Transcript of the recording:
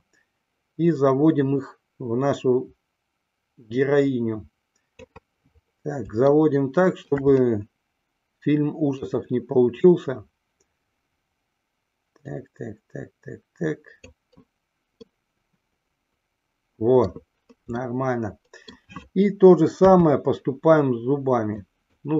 И заводим их в нашу героиню. Так, заводим так, чтобы фильм ужасов не получился. Так. Вот, нормально. И то же самое поступаем с зубами. Ну,